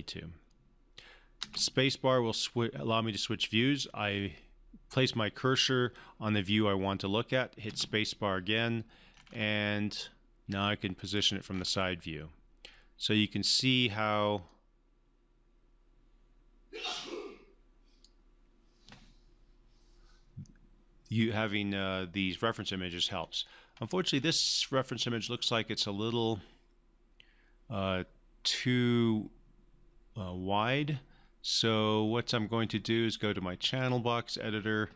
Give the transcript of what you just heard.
to. Spacebar will allow me to switch views. I place my cursor on the view I want to look at, hit spacebar again, and now I can position it from the side view. So you can see how having these reference images helps. Unfortunately, this reference image looks like it's a little too wide. So what I'm going to do is go to my channel box editor,